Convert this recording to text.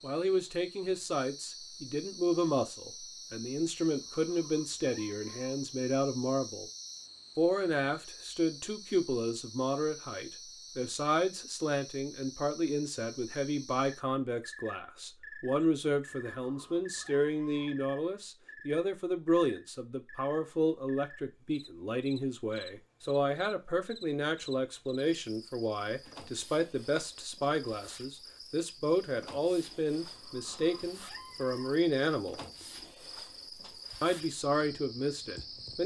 While he was taking his sights, he didn't move a muscle, and the instrument couldn't have been steadier in hands made out of marble. Fore and aft stood 2 cupolas of moderate height, their sides slanting and partly inset with heavy biconvex glass, one reserved for the helmsman steering the Nautilus, the other for the brilliance of the powerful electric beacon lighting his way. So I had a perfectly natural explanation for why, despite the best spyglasses, this boat had always been mistaken for a marine animal. I'd be sorry to have missed it.